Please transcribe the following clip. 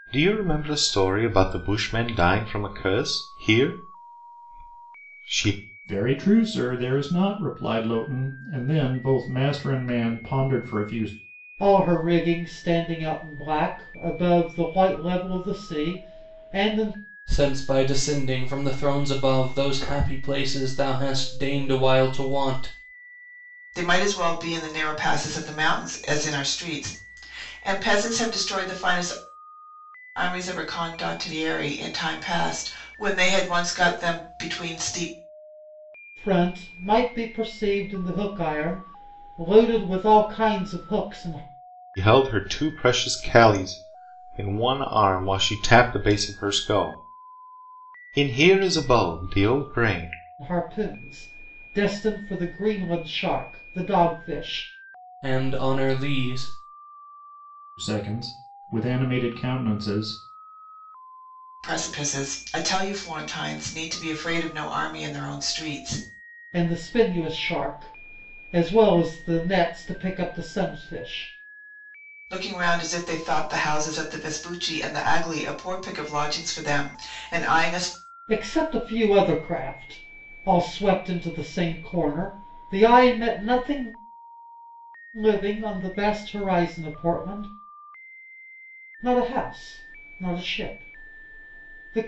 Do you remember the story about the bushmen dying from a curse, here?" "Very true, sir, there is not," replied Lowton, and then both master and man pondered for a few seconds. "All her rigging standing out in black above the white level of the sea, and then since by descending from the thrones above those happy places thou hast deigned a while to want." "They might as well be in the narrow passes of the mountains as in our streets. And peasants have destroyed the finest armies of our condottieri in time past, when they had once got them between steep front might be perceived in the hook iron, loaded with all kinds of hooks and." He held her 2 precious callies in one arm while she tapped the base of her skull. "In here is above the old brain. Harpoons, destined for the Greenland shark, the dogfish." "And on her lees." Seconds, with animated countenances. "Precipices. I tell you, Florentines need to be afraid of no army in their own streets." "And the spinuous shark, as well as the nets to pick up the sunfish." "Looking round as if they thought the houses of the Vespucci and the Agli a poor pick of lodgings for them, and eyeing us—" "Except a few other craft, all swept into the same corner, the eye met nothing living on the vast horizon of Portland. Not a house, not a ship.